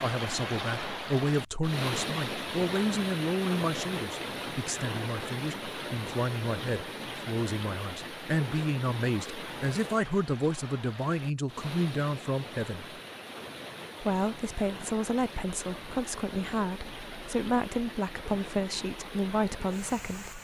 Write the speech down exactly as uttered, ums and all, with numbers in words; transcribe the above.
I have a supple back, a way of turning my spine, or raising and lowering my shoulders, extending my fingers, inclining my head, closing my eyes, and being amazed, as if I'd heard the voice of a divine angel coming down from heaven. Well, this pencil was a lead pencil, consequently hard, so it marked in black upon the first sheet and in white upon the second.